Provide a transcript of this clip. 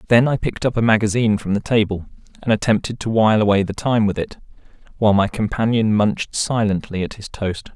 Then I picked up a magazine from the table and attempted to while away the time with it, while my companion munched silently at his toast.